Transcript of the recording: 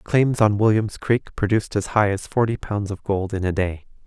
Claims on Williams Creek produced as high as 40 pounds of gold in a day.